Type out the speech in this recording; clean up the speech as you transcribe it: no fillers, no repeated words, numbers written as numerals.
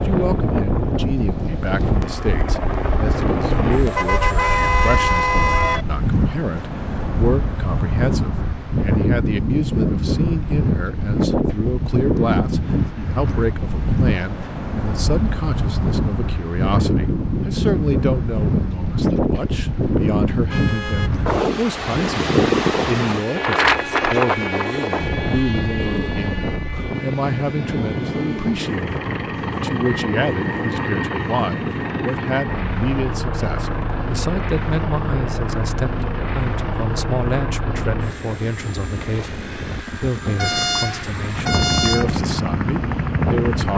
to welcome him genially back from the States, as to his view of which her questions, though not coherent, were comprehensive, and he had the amusement of seeing in her, as through a clear glass, the outbreak of a plan and the sudden consciousness of a curiosity. "I certainly don't know enormously much, beyond her having been most kind to me in New York as a 4 BA and newly in and my having tremendously appreciated it." To which he added, his ear to the blind, what had an immediate success. The sight that met my eyes as I stepped out upon a small ledge which ran before the entrance of the cave filled me with consternation. Here of society, they were talking